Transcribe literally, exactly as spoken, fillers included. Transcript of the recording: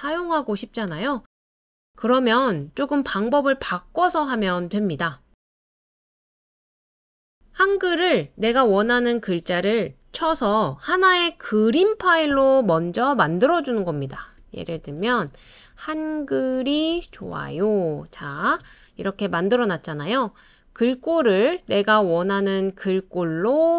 사용하고 싶잖아요. 그러면 조금 방법을 바꿔서 하면 됩니다. 한글을 내가 원하는 글자를 쳐서 하나의 그림 파일로 먼저 만들어주는 겁니다. 예를 들면 한글이 좋아요. 자, 이렇게 만들어 놨잖아요. 글꼴을 내가 원하는 글꼴로